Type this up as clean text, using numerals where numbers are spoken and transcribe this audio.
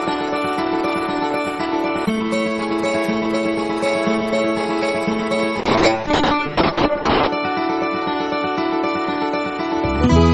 (no speech)